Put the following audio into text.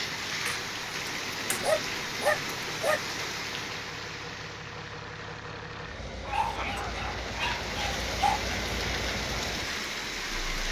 (no speech)